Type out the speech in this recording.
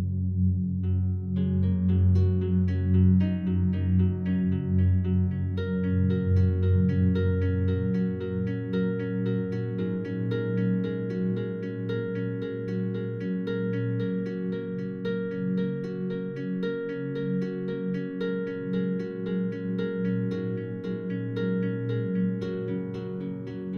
(no speech)